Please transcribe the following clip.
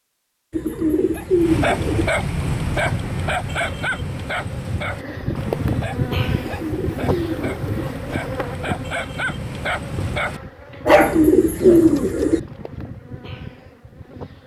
(no speech)